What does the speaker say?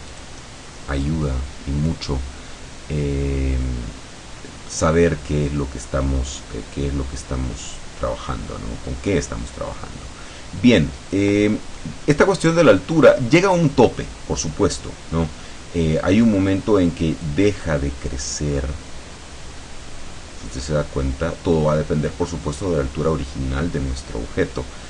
ayuda y mucho saber qué es lo que estamos trabajando, ¿no? Con qué estamos trabajando. Bien, esta cuestión de la altura llega a un tope, por supuesto, ¿no? Hay un momento en que deja de crecer. Si usted se da cuenta, todo va a depender, por supuesto, de la altura original de nuestro objeto.